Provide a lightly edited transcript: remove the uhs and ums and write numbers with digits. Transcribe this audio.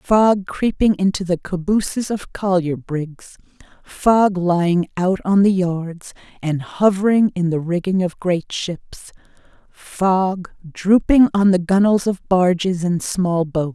fog creeping into the cabooses of collier brigs, fog lying out on the yards and hovering in the rigging of great ships, fog drooping on the gunwales of barges and small boats.